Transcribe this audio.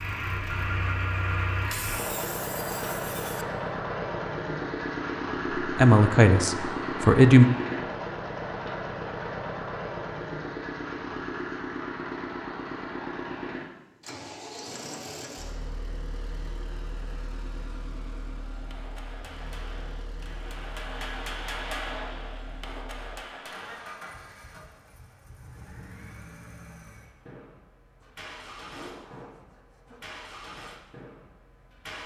Amalekitis, for Idum.